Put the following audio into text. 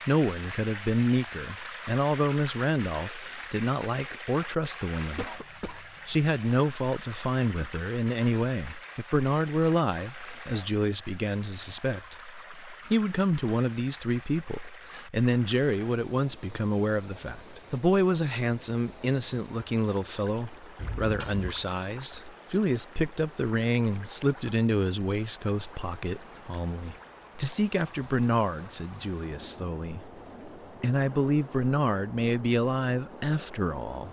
No one could have been meeker, and although Miss Randolph did not like or trust the woman, she had no fault to find with her in any way. If Bernard were alive, as Julius began to suspect, he would come to one of these three people, and then Jerry would at once become aware of the fact. The boy was a handsome, innocent-looking little fellow, rather undersized. Julius picked up the ring and slipped it into his waistcoat pocket calmly. "To seek after Bernard," said Julius slowly. "And I believe Bernard may be alive after all."